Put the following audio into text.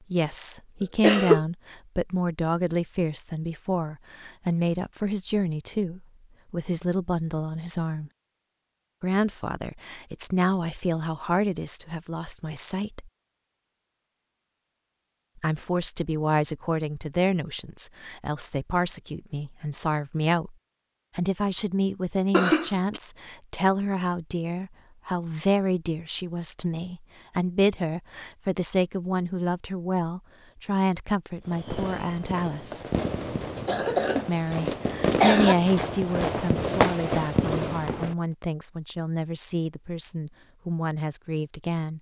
Yes, he came down, but more doggedly fierce than before, and made up for his journey, too, with his little bundle on his arm. "Grandfather, it's now I feel how hard it is to have lost my sight." "I'm forced to be wise according to their notions, else they parsecute me and sarve me out. And if I should meet with any mischance, tell her how dear, how very dear she was to me, and bid her, for the sake of one who loved her well, try and comfort my poor Aunt Alice. Mary, many a hasty word comes sorely back on the heart when one thinks one shall never see the person whom one has grieved again.